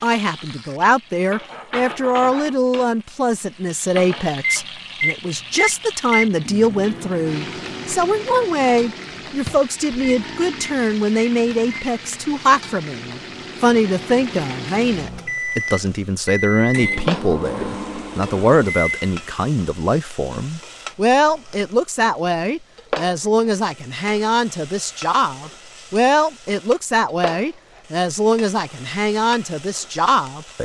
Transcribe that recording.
I happened to go out there after our little unpleasantness at Apex, and it was just the time the deal went through. So in one way, your folks did me a good turn when they made Apex too hot for me. Funny to think of, ain't it? It doesn't even say there are any people there. Not a word about any kind of life form. Well, it looks that way, as long as I can hang on to this job.